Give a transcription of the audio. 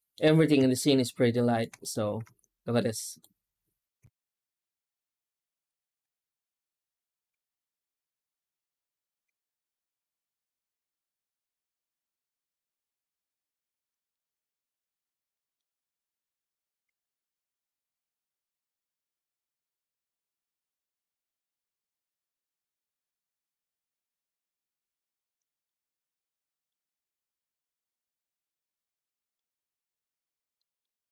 everything in the scene is pretty light. So look at this.